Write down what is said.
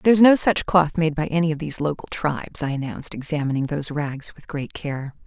"There's no such cloth made by any of these local tribes," I announced, examining those rags with great care.